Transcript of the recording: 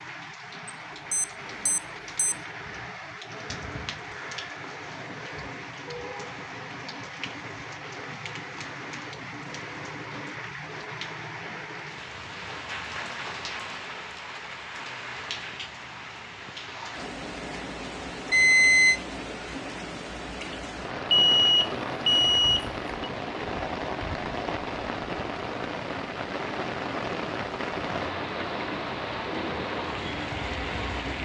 (no speech)